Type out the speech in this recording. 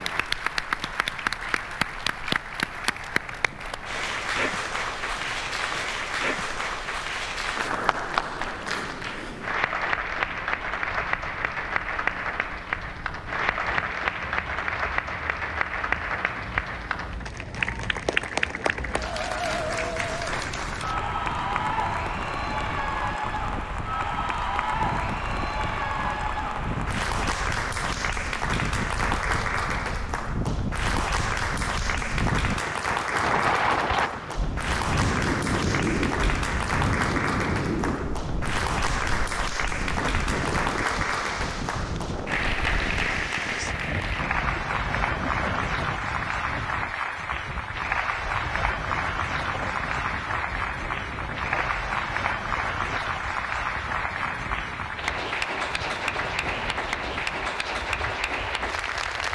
(no speech)